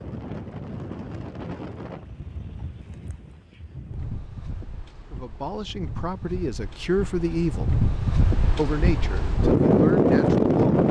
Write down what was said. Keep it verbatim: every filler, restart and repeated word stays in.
Of abolishing property as a cure for the evil, over nature to learn natural law.